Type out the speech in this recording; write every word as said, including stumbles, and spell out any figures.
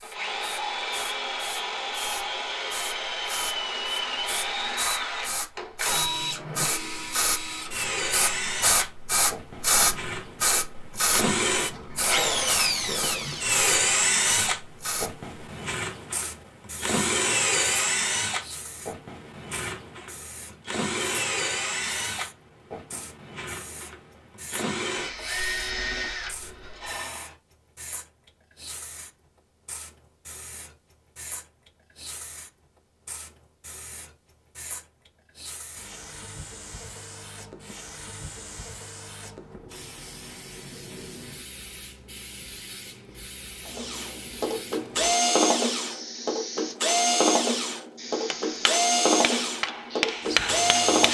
(no speech)